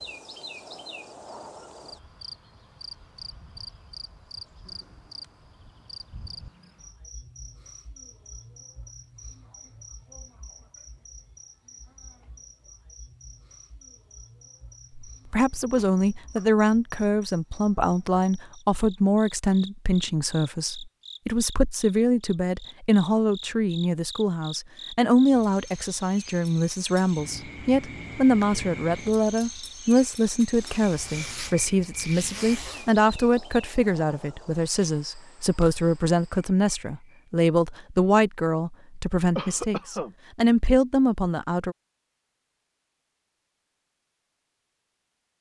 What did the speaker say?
Perhaps it was only that the round curves and plump outline offered more extended pinching surface. It was put severely to bed in a hollow tree near the schoolhouse, and only allowed exercise during Melissa's rambles. Yet, when the master had read the letter, Melis listened to it carelessly, received it submissively, and afterward cut figures out of it with her scissors, supposed to represent Clytemnestra, labeled the White Girl to prevent mistakes, and impaled them upon the outer